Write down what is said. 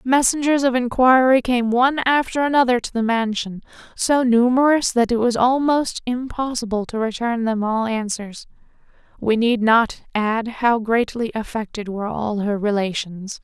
Messengers of inquiry came one after another to the mansion, so numerous that it was almost impossible to return them all answers. We need not add how greatly affected were all her relations.